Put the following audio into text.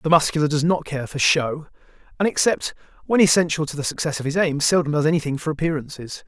The muscular does not care for show, and except when essential to the success of his aim, seldom does anything for appearances.